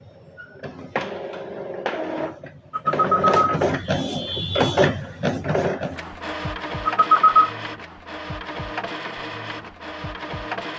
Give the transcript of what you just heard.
(no speech)